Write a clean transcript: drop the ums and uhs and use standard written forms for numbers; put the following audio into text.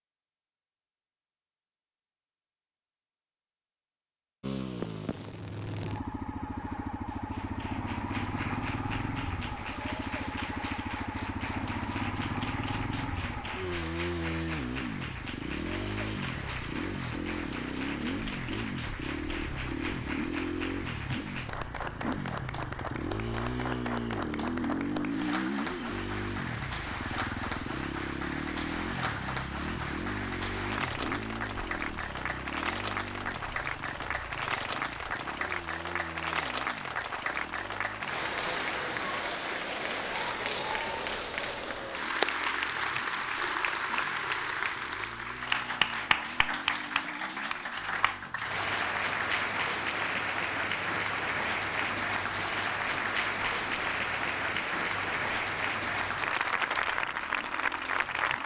(no speech)